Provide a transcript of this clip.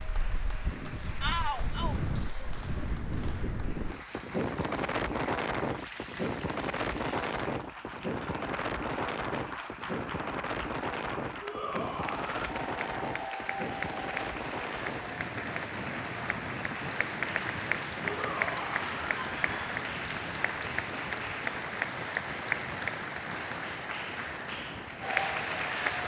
Ow! Ow!